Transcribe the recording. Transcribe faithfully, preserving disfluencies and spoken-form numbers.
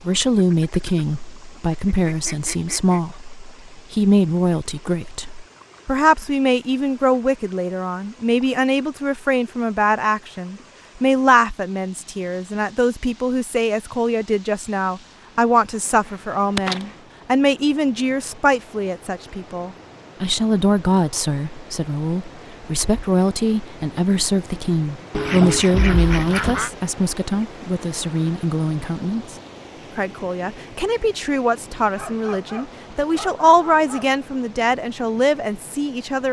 Richelieu made the king, by comparison, seem small. He made royalty great. Perhaps we may even grow wicked later on, may be unable to refrain from a bad action, may laugh at men's tears and at those people who say, as Kolya did just now, "I want to suffer for all men," and may even jeer spitefully at such people. "I shall adore God, sir," said Raoul, "respect royalty, and ever serve the king." "Will monsieur remain long with us?" asked Mousqueton, with a serene and glowing countenance. Cried Kolya. "Can it be true what's taught us in religion, that we shall all rise again from the dead and shall live and see each other